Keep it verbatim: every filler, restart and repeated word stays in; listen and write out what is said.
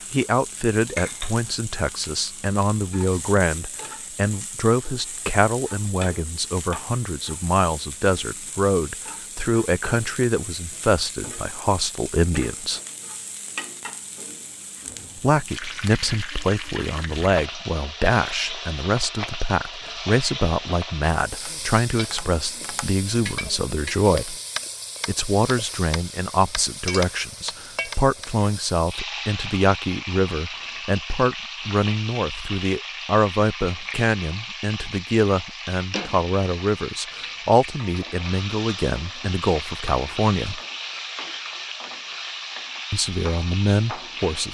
He outfitted at points in Texas and on the Rio Grande, and drove his cattle and wagons over hundreds of miles of desert road through a country that was infested by hostile Indians. Blackie nips him playfully on the leg, while Dash and the rest of the pack race about like mad, trying to express the exuberance of their joy. Its waters drain in opposite directions, part flowing south into the Yaqui River and part running north through the Aravaipa Canyon into the Gila and Colorado rivers, all to meet and mingle again in the Gulf of California. Severe on the men, horses,